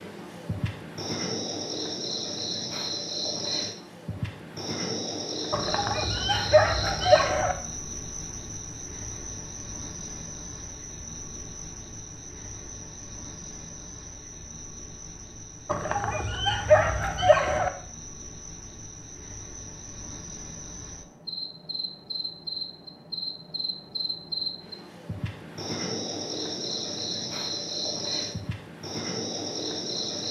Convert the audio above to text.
(no speech)